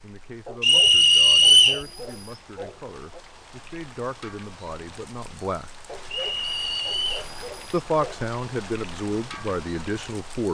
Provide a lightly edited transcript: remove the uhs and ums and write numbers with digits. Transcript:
In the case of a mustard dog, the hair should be mustard in color, a shade darker than the body but not black. The foxhound had been absorbed by the additional force